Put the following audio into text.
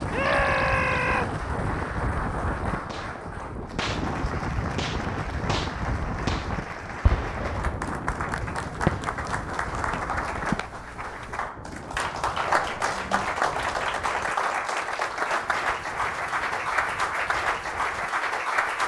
(no speech)